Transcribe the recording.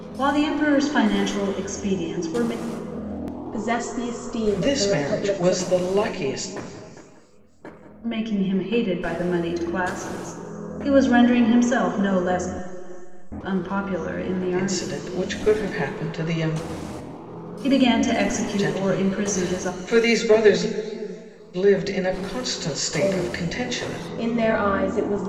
While the emperor's financial expedients were possessed the esteem of this marriage was the luckiest, making him hated by the moneyed classes. He was rendering himself no less unpopular in the incident which could have happened to the emperor. He began to execute or imprison his own. For these brothers lived in a constant state of contention. In their eyes it was